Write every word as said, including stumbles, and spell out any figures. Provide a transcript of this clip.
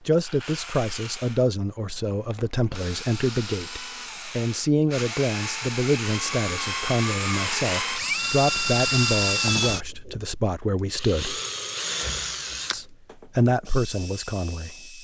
Just at this crisis a dozen or so of the Templars entered the gate, and seeing at a glance the belligerent status of Conway and myself, dropped bat and ball and rushed to the spot where we stood. And that person was Conway.